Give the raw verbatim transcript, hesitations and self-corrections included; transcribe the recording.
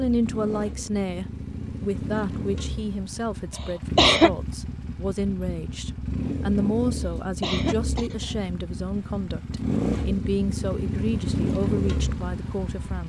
into a like snare with that which he himself had spread for the Scots, was enraged, and the more so as he was justly ashamed of his own conduct in being so egregiously overreached by the court of France.